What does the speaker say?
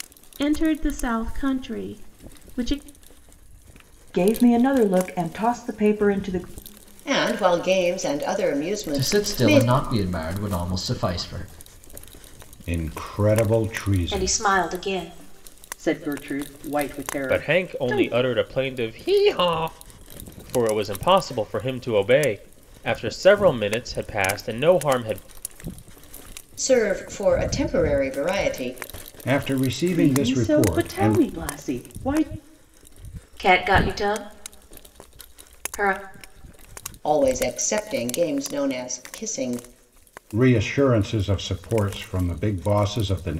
entered the South Country, which gave me another look and tossed the paper into the... And while games and other amusements... To sit still and not be admired would almost suffice for her. Incredible treason. And he smiled again, said Gertrude, white with terror. But Hank only uttered a plaintive hee-haw, for it was impossible for him to obey. After several minutes had passed and no harm had... Serve for a temporary variety. After receiving this report... But tell me, Lassie, why... Cat got your tub? Her... Always accepting games known as kissing. Reassurances of supports from the big bosses of the...